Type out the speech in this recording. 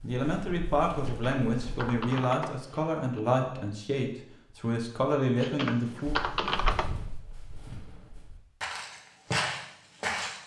The elementary particles of language will be realized as color and light and shade through his scholarly living in the full